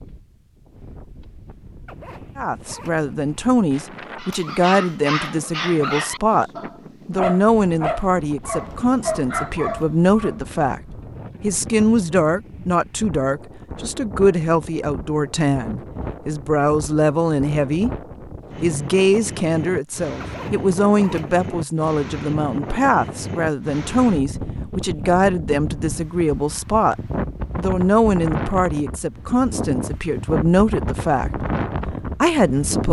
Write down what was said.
paths rather than Tony's, which had guided them to this agreeable spot, though no one in the party except Constance appeared to have noted the fact. His skin was dark, not too dark, just a good healthy outdoor tan. His brows level and heavy, his gaze candor itself. It was owing to Beppo's knowledge of the mountain paths rather than Tony's, which had guided them to this agreeable spot, though no one in the party except Constance appeared to have noted the fact. I hadn't supposed